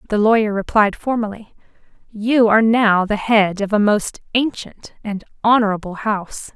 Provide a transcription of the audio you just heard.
The lawyer replied formally, "You are now the head of a most ancient and honorable house."